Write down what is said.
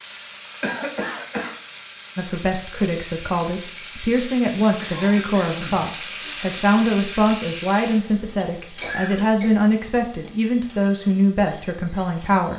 One of her best critics has called it, piercing at once the very core of the thought, has found a response as wide and sympathetic as it has been unexpected, even to those who knew best her compelling power.